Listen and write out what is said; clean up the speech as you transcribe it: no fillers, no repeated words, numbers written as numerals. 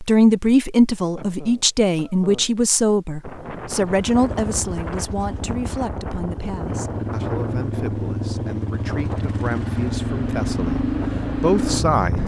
During the brief interval of each day in which he was sober, Sir Reginald Eversleigh was wont to reflect upon the past. The Battle of Amphipolis and the retreat of Ramphis from Thessaly. Both sides